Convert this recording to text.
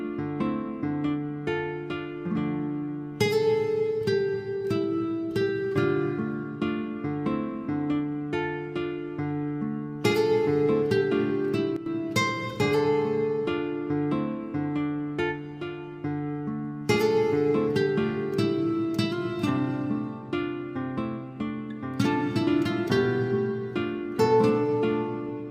(no speech)